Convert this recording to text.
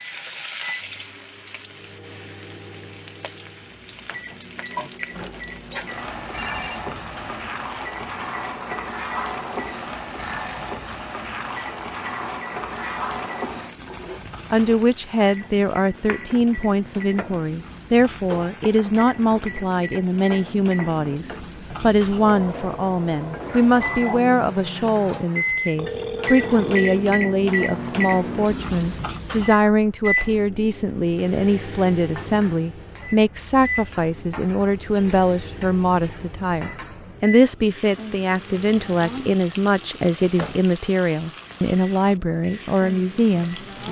under which head there are 13 points of inquiry. Therefore it is not multiplied in the many human bodies, but is one for all men. We must beware of a shoal in this case. Frequently a young lady of small fortune, desiring to appear decently in any splendid assembly, makes sacrifices in order to embellish her modest attire. And this befits the active intellect inasmuch as it is immaterial. In a library or a museum,